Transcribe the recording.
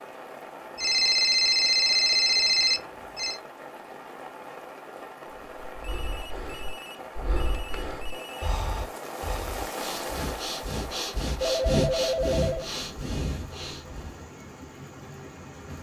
(no speech)